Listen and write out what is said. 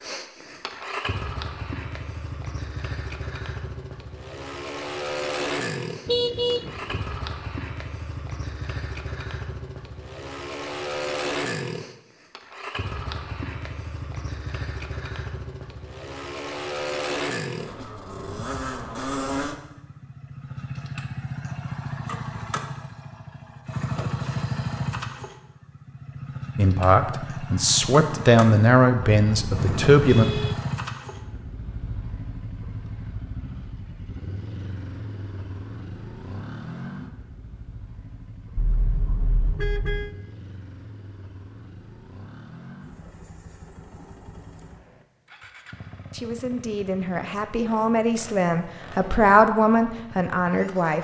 Parked and swept down the narrow bends of the turbulent She was indeed in her happy home at East Lynne, a proud woman, an honored wife.